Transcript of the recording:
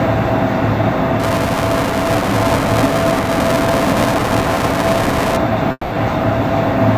(no speech)